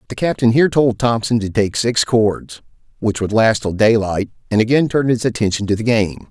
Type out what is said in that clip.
The captain here told Thompson to take 6 cords, which would last till daylight, and again turned his attention to the game.